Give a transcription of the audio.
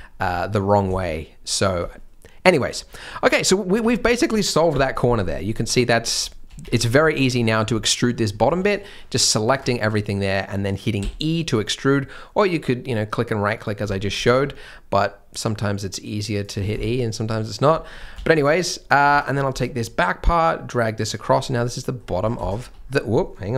the wrong way. So anyways, okay, so we've basically solved that corner there. You can see it's very easy now to extrude this bottom bit, just selecting everything there and then hitting E to extrude, or you could, click and right click as I just showed, but sometimes it's easier to hit E and sometimes it's not. But anyways, and then I'll take this back part, drag this across. Now this is the bottom of the, hang